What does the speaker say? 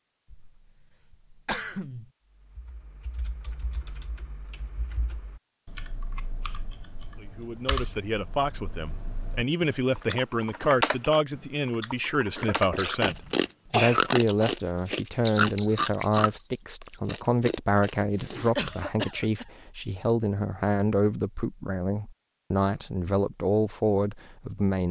Who would notice that he had a fox with him, and even if he left the hamper in the cart, the dogs at the inn would be sure to sniff out her scent. And as Thea left her, she turned and with her eyes fixed on the convict barricade, dropped the handkerchief she held in her hand over the poop railing. Night enveloped all forward of the main